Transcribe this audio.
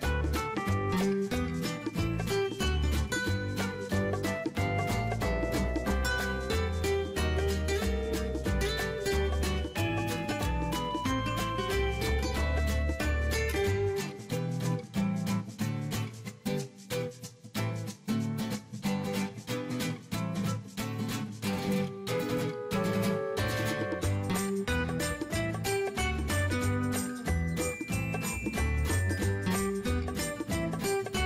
(no speech)